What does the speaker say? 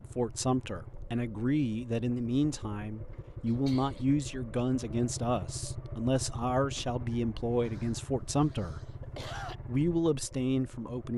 Fort Sumter and agree that in the meantime you will not use your guns against us unless ours shall be employed against Fort Sumter. We will abstain from opening